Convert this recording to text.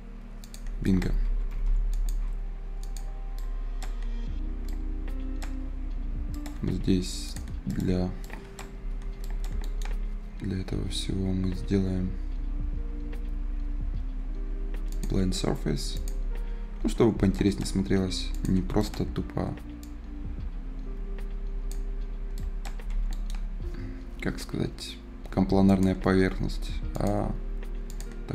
Bingo. Здесь для этого всего мы сделаем Blend Surface, ну, чтобы поинтереснее смотрелось, не просто тупо, как сказать, компланарная поверхность, а